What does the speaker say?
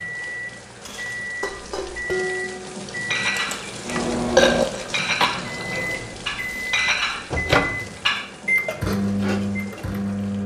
(no speech)